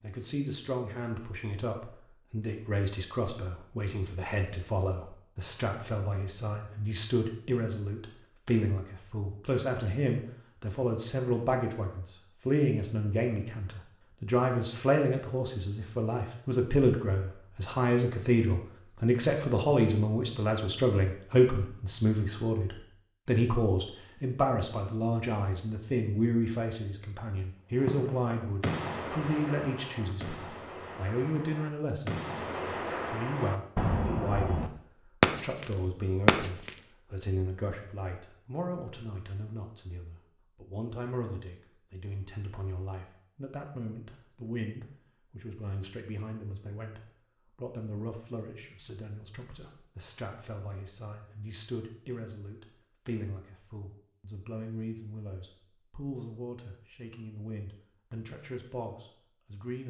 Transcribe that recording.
They could see the strong hand pushing it up, and Dick raised his crossbow, waiting for the head to follow. The strap fell by his side, and he stood irresolute, feeling like a fool. Close after him there followed several baggage wagons, fleeing at an ungainly canter, the drivers flailing at the horses as if for life. It was a pillared grove, as high as a cathedral, and except for the hollies among which the lads were struggling, open and smoothly swarded. Then he paused, embarrassed by the large eyes and the thin, weary face of his companion. "Here is a wide wood. Prithee, let each choose his path. I owe you a dinner and a lesson." Fare you well. It widened. The trapdoor was being opened, let in a gush of light. "Tomorrow or tonight, I know not," said the other. "But one time or other, Dick, they do intend upon your life." And at that moment, the wind, which was blowing straight behind them as they went, brought them the rough flourish of Sir Daniel's trumpeter. The strap fell by his side, and he stood irresolute, feeling like a fool. Of blowing reeds and willows, pools of water shaking in the wind, and treacherous bogs, as green